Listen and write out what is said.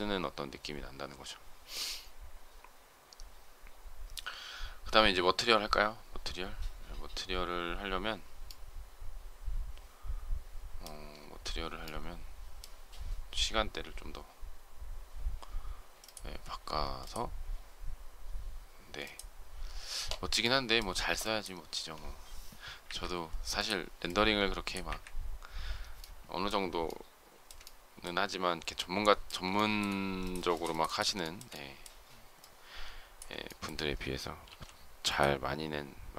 는 어떤 느낌이 난다는 거죠. 그 다음에 이제 머티리얼 할까요? 머티리얼을 하려면 시간대를 좀 더 바꿔서 멋지긴 한데 뭐 잘 써야지 멋지죠. 저도 사실 렌더링을 그렇게 막 어느 정도는 하지만 이렇게 전문적으로 막 하시는 분들에 비해서 잘 많이는